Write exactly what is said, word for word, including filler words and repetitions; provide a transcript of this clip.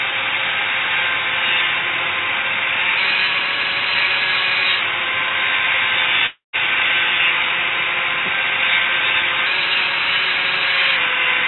(no speech)